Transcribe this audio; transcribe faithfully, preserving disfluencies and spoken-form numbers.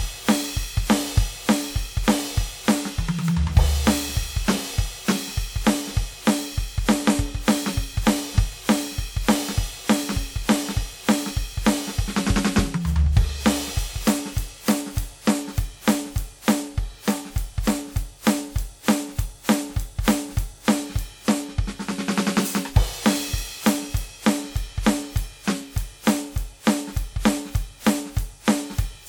(no speech)